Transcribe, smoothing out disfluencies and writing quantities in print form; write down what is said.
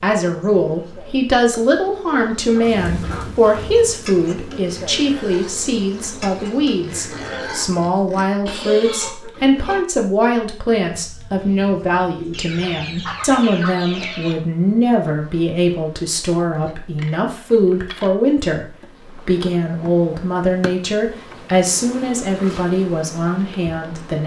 As a rule, he does little harm to man, for his food is chiefly seeds of weeds, small wild fruits, and parts of wild plants of no value to man. Some of them would never be able to store up enough food for winter, began Old Mother Nature as soon as everybody was on hand the